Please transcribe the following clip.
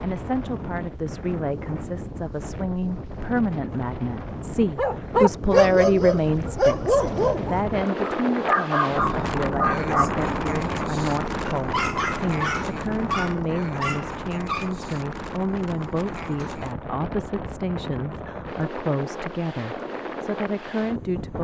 An essential part of this relay consists of a swinging, permanent magnet, C, whose polarity remains fixed. That end between the terminals of the electromagnet gives a north pole. Here, the current on the main line is changed in strength only when both these at opposite stations are close together, so that a current due to